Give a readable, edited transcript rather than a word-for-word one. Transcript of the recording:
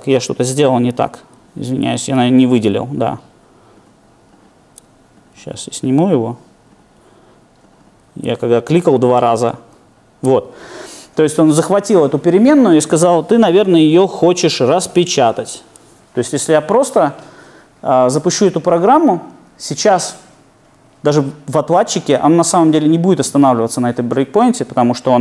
Я что-то сделал не так. Извиняюсь, я, наверное, не выделил, да. Сейчас я сниму его. Я когда кликал 2 раза. Вот. То есть он захватил эту переменную и сказал, ты, наверное, ее хочешь распечатать. То есть если я просто запущу эту программу, сейчас даже в отладчике он на самом деле не будет останавливаться на этой брейкпоинте, потому что он